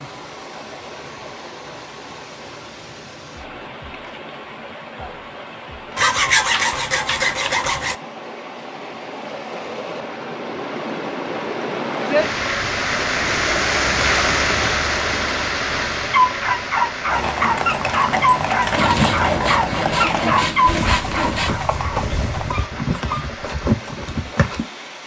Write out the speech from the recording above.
(no speech)